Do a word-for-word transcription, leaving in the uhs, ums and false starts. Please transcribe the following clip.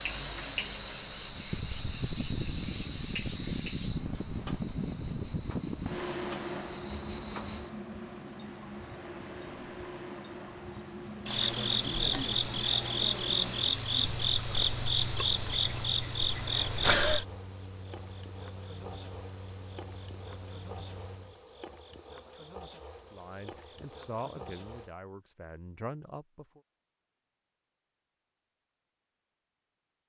line and saw again the Dye Works van drawn up before